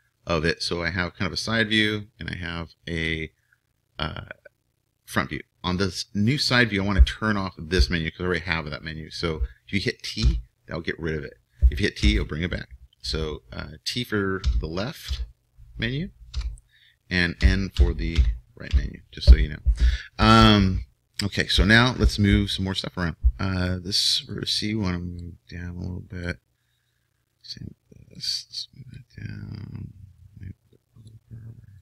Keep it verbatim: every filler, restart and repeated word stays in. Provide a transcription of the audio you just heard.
of it. So I have kind of a side view and I have a uh, front view. On this new side view, I want to turn off this menu because I already have that menu. So if you hit T, that'll get rid of it. If you hit T, it'll bring it back. So uh, T for the left menu and N for the right menu, just so you know. Um, okay, so now let's move some more stuff around. Uh, this vertex we want to move down a little bit. Same with this. Let's move that down. Move it over.